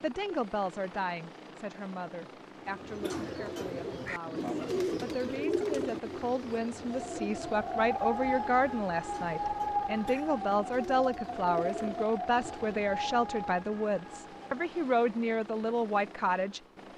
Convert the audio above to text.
"The dingle bells are dying," said her mother, after looking carefully at the flowers. "But the reason is that the cold winds from the sea swept right over your garden last night, and dingle bells are delicate flowers and grow best where they are sheltered by the woods." Whenever he rode near the little white cottage,